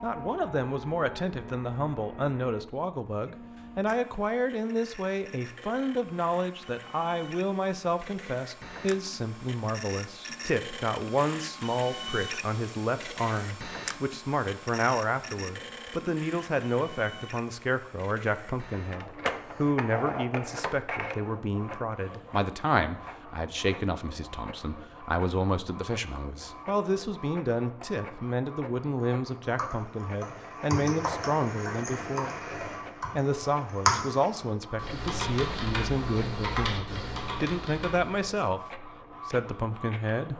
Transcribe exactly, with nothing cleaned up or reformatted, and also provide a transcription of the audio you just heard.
Not one of them was more attentive than the humble, unnoticed Wogglebug, and I acquired in this way a fund of knowledge that I will myself confess is simply marvelous. Tiff got one small prick on his left arm, which smarted for an hour afterward, but the needles had no effect upon the Scarecrow or Jack Pumpkinhead, who never even suspected they were being prodded. By the time I had shaken off Missus Thompson, I was almost at the fishmonger's. While this was being done, Tiff mended the wooden limbs of Jack Pumpkinhead and made them stronger than before. And the Sawhorse was also inspected to see if he was in good working order. "Didn't think of that myself," said the Pumpkinhead,